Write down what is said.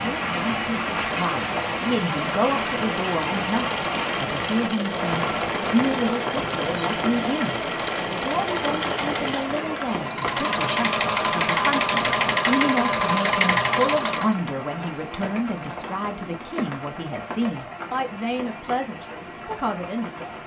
Don't be so tired. Mindy, go up to the door and knock. I can hear him saying, "Dear little sister, let me in." Then I'm going to open the little door and put the shutter of the huntsman, seeming enough to make him full of wonder when he returned and described to the king what he had seen. Quite vain of pleasantry, because at Inverquay